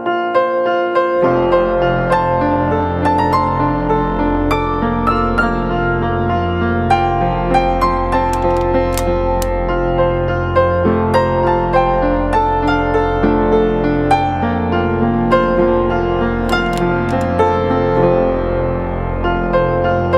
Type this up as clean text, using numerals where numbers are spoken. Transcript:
(no speech)